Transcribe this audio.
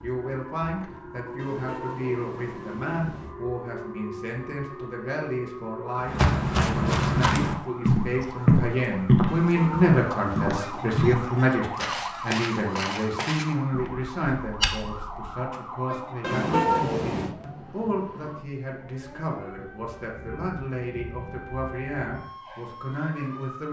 you will find that you have to deal with the man who has been sentenced to the galleys for life for managed to escape from Cayenne. Women never contest the skillful magistrates, and even when they seemingly resign themselves to such a cause they cannot help it. All that he had discovered was that the landlady of the Poivriere was conniving with the